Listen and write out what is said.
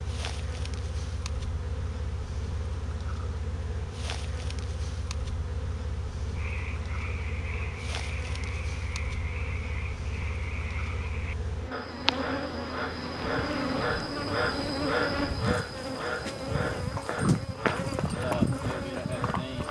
(no speech)